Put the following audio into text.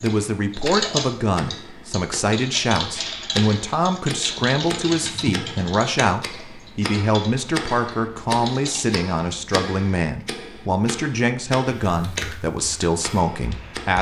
There was the report of a gun, some excited shouts, and when Tom could scramble to his feet and rush out, he beheld Mr. Parker calmly sitting on a struggling man, while Mr. Jenks held a gun that was still smoking.